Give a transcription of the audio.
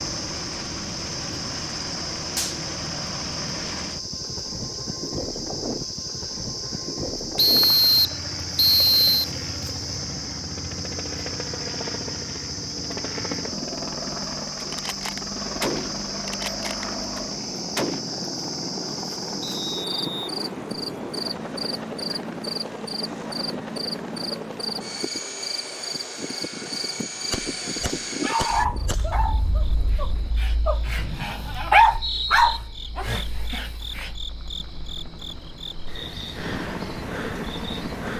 (no speech)